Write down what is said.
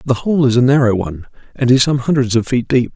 The hole is a narrow one and is some hundreds of feet deep.